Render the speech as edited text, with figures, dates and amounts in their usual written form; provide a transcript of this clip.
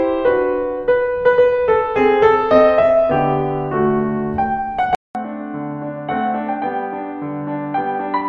(no speech)